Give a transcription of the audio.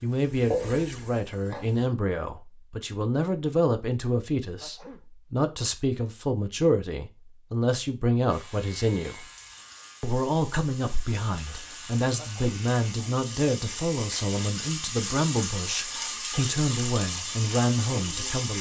You may be a great writer in embryo, but you will never develop into a fetus, not to speak of full maturity, unless you bring out what is in you." We're all coming up behind, and as the big man did not dare to follow Solomon into the bramble bush, he turned away and ran home to Cumberland.